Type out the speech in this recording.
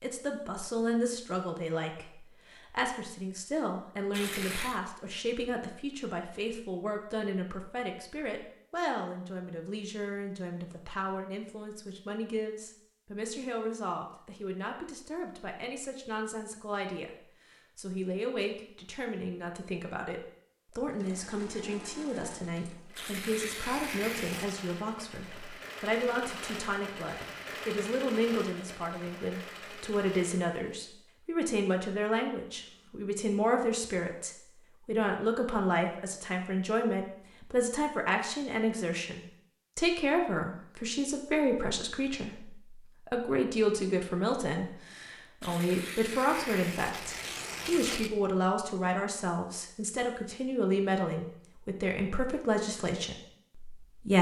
It's the bustle and the struggle they like. As for sitting still and learning from the past or shaping out the future by faithful work done in a prophetic spirit, well, enjoyment of leisure, enjoyment of the power and influence which money gives. But Mr. Hale resolved that he would not be disturbed by any such nonsensical idea, so he lay awake, determining not to think about it. Thornton is coming to drink tea with us tonight, and he is as proud of Milton as you of Oxford. But I belong to Teutonic blood. It is little mingled in this part of England to what it is in others. We retain much of their language. We retain more of their spirit. We do not look upon life as a time for enjoyment, but as a time for action and exertion. Take care of her, for she is a very precious creature. A great deal too good for Milton, only fit for Oxford, in fact. English people would allow us to write ourselves, instead of continually meddling with their imperfect legislation.